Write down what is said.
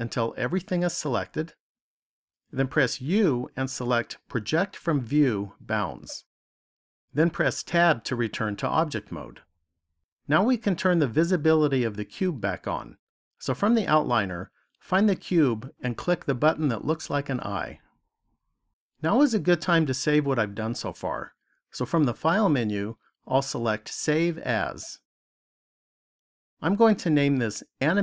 until everything is selected. Then press U and select Project from View Bounds. Then press Tab to return to object mode. Now we can turn the visibility of the cube back on. So from the outliner, find the cube and click the button that looks like an eye. Now is a good time to save what I've done so far. So from the File menu, I'll select Save As. I'm going to name this Animation